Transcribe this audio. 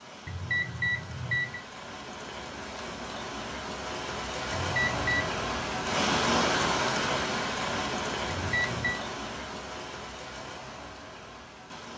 (no speech)